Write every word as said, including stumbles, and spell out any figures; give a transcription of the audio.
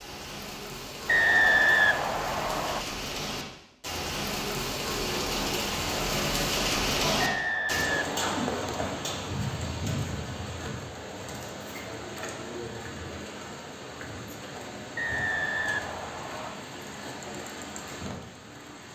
(no speech)